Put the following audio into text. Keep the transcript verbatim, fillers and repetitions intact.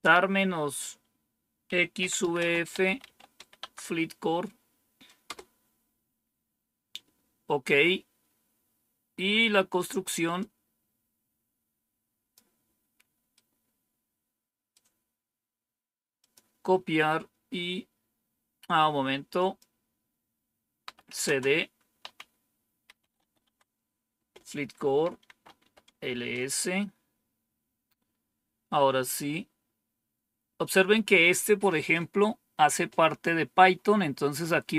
tar menos x sube f fleet core. Ok. Y la construcción copiar y a ah, un momento cd fleet core ls. Ahora sí, observen que este, por ejemplo, hace parte de Python, entonces aquí